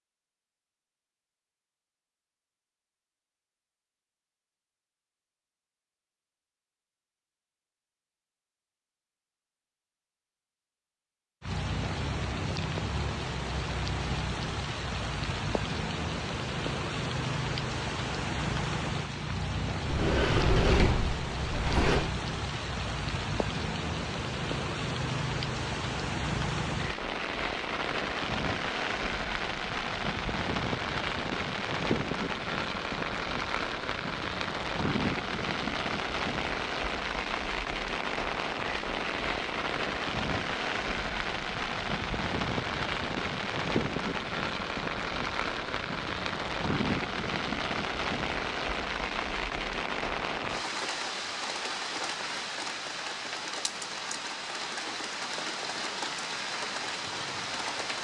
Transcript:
(no speech)